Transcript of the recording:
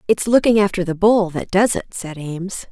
"It's looking after the bull that does it," said Ames.